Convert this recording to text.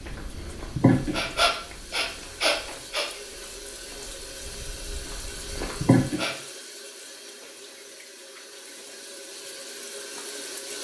(no speech)